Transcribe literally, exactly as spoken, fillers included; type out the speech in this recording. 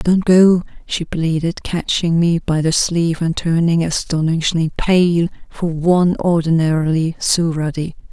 "Don't go," she pleaded, catching me by the sleeve and turning astonishingly pale for one ordinarily so ruddy.